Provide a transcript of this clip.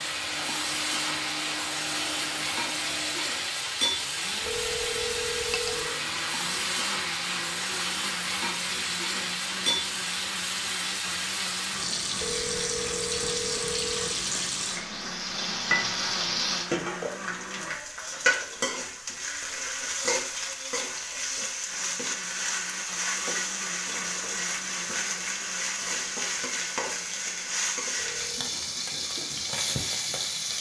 (no speech)